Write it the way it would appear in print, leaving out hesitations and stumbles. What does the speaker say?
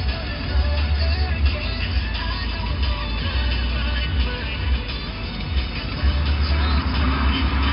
(no speech)